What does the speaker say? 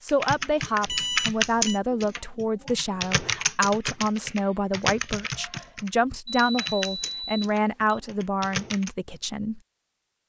So up they hopped, and without another look towards the shadow out on the snow by the white birch, jumped down the hole and ran out of the barn into the kitchen.